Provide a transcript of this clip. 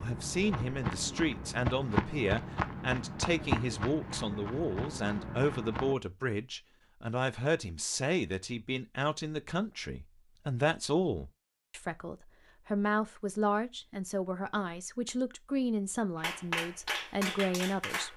have seen him in the streets and on the pier, and taking his walks on the walls and over the border bridge, and I've heard him say that he'd been out in the country, and that's all. Freckled. Her mouth was large, and so were her eyes, which looked green in some lights and moods, and grey in others.